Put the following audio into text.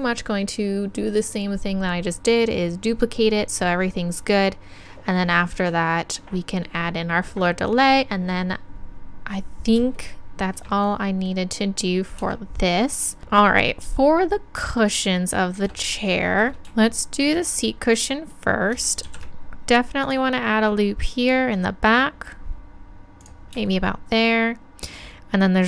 much going to do the same thing that I just did, is duplicate it so everything's good, and then after that we can add in our fleur de lis, and then I think that's all I needed to do for this. All right, for the cushions of the chair, let's do the seat cushion first. Definitely want to add a loop here in the back, maybe about there, and then there's